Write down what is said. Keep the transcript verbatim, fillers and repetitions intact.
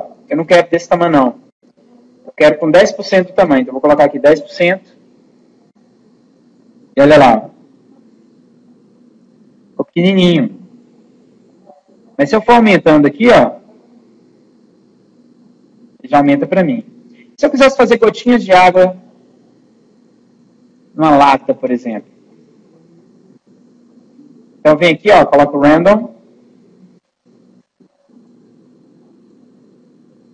Eu não quero desse tamanho, não. Eu quero com dez por cento do tamanho. Então, eu vou colocar aqui dez por cento. E olha lá. Ficou pequenininho. Mas se eu for aumentando aqui, ó, já aumenta para mim. Se eu quisesse fazer gotinhas de água numa lata, por exemplo. Então, eu venho aqui, ó, coloco random.